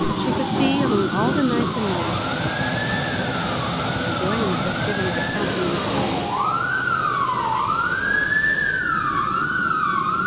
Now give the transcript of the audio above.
She could see among all the knights and ladies who joined in the festivities of Count Louis's wedding